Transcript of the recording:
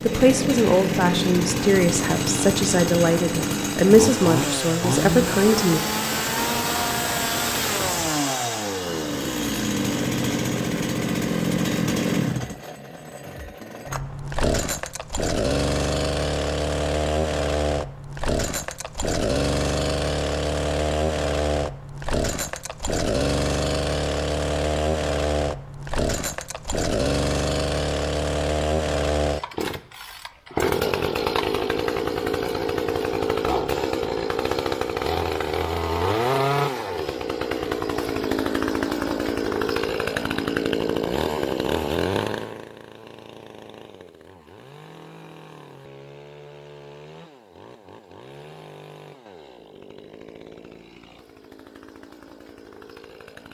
The place was an old-fashioned, mysterious house, such as I delighted in, and Mrs. Montresor was ever kind to me.